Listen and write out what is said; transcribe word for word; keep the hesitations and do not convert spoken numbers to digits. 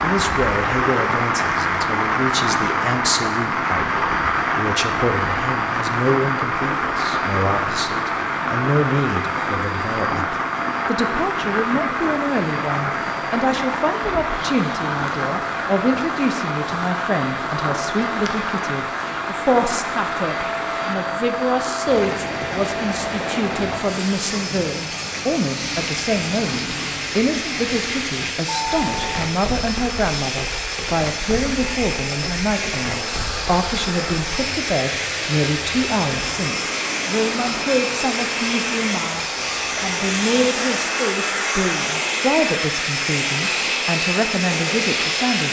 Elsewhere, Hegel advances until it reaches the absolute height, which, according to him, has no incompleteness, no opposite, and no need for development. The departure will not be an early one, and I shall find an opportunity, my dear, of introducing you to my friend and her sweet little kitty. Before started, a vigorous search was instituted for the missing girl. Almost at the same moment, innocent little Kitty astonished her mother and her grandmother by appearing before them in her nightgown, after she had been put to bed nearly two hours since. Raymond heard some of these remarks, and they made his face burn. Drive at this conclusion, and to recommend a visit to Sandy